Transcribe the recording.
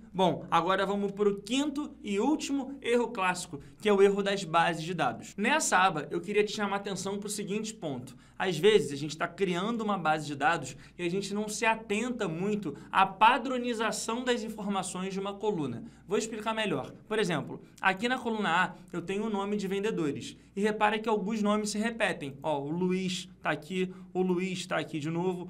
Bom, agora vamos para o quinto e último erro clássico, que é o erro das bases de dados. Nessa aba, eu queria te chamar a atenção para o seguinte ponto. Às vezes, a gente está criando uma base de dados e a gente não se atenta muito à padronização das informações de uma coluna. Vou explicar melhor. Por exemplo, aqui na coluna A, eu tenho o nome de vendedores. E repara que alguns nomes se repetem. Ó, o Luiz está aqui, o Luiz está aqui de novo,